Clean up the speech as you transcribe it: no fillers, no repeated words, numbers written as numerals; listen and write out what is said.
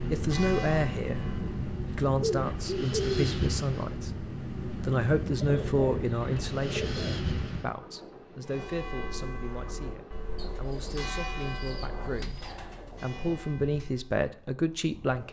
If there's no air here, he glanced out into the peaceful sunlight, then I hope there's no flaw in our insulation about, as though fearful that somebody might see it, and will steal softly into a back room, and pull from beneath his bed a good cheap blanket